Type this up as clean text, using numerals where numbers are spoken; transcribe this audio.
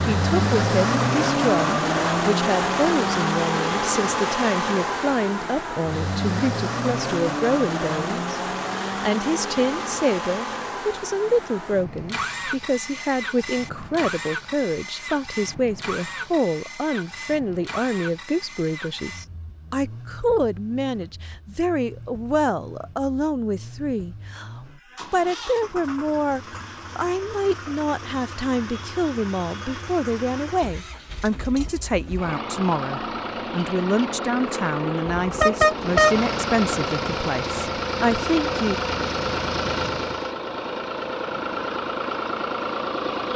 He took with him his drum, which had holes in one end since the time he had climbed up on it to lift a cluster of rowan berries, and his tin sabre, which was a little broken because he had with incredible courage fought his way through a whole unfriendly army of gooseberry bushes. "I could manage very well alone with 3, but if there were more I might not have time to kill them all before they ran away." "I'm coming to take you out tomorrow, and we'll lunch downtown in the nicest, most inexpensive little place." "I thank you."